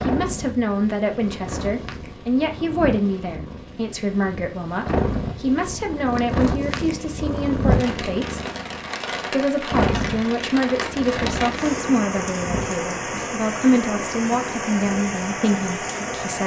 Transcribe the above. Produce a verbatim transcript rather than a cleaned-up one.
"He must have known that at Winchester, and yet he avoided me there," answered Margaret Wilmot. "He must have known it when he refused to see me in Portland Place." There was a pause, during which Margaret seated herself once more by the little table, while Clement Austin walked up and down the room, thinking, like he said.